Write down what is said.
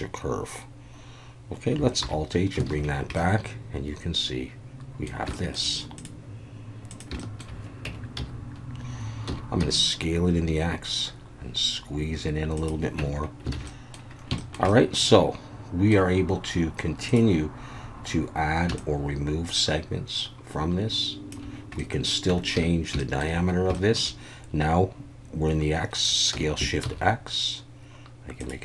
a curve. Okay, let's Alt-H and bring that back, and you can see we have this. I'm going to scale it in the X and squeeze it in a little bit more. Alright, so we are able to continue to add or remove segments from this. We can still change the diameter of this. Now we're in the X, scale shift X. I can make